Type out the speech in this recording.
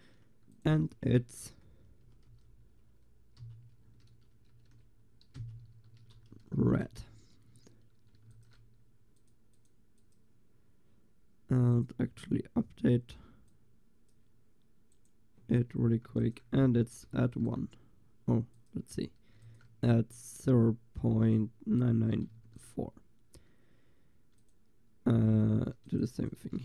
and it's red. And actually update it really quick, and it's at 1. Oh, let's see, at 0.994. Do the same thing